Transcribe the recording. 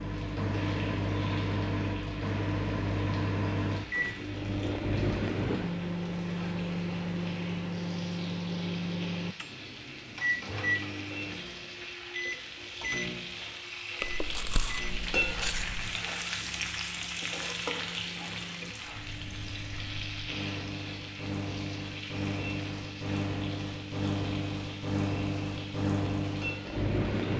(no speech)